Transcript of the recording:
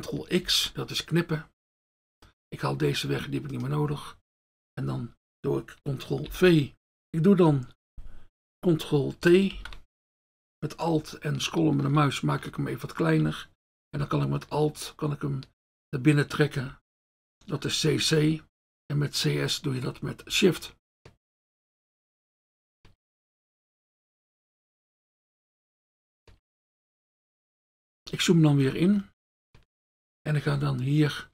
Ctrl-X, dat is knippen. Ik haal deze weg, die heb ik niet meer nodig. En dan doe ik Ctrl-V. Ik doe dan Ctrl-T. Met Alt en scrollen met de muis maak ik hem even wat kleiner. En dan kan ik met Alt hem naar binnen trekken. Dat is CC. En met CS doe je dat met Shift. Ik zoom dan weer in. En ik ga dan hier